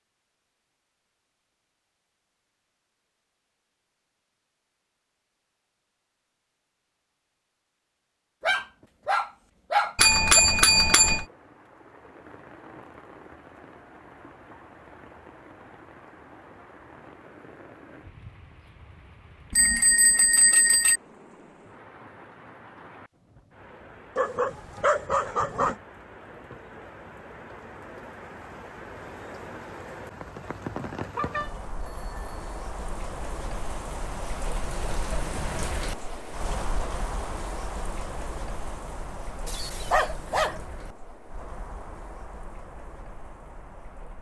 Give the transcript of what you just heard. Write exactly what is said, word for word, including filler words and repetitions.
(no speech)